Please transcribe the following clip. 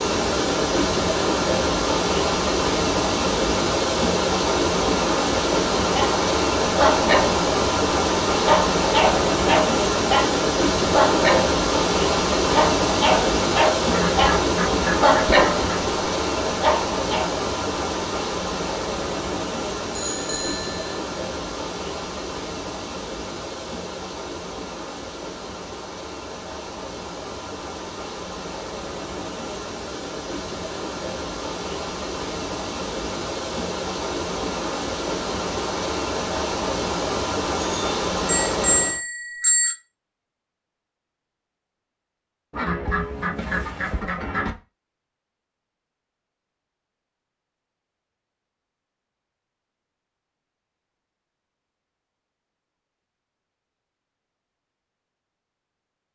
(no speech)